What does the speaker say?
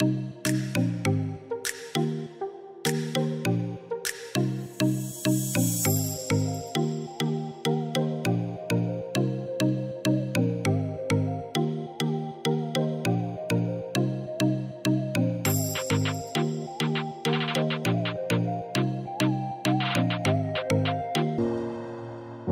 (no speech)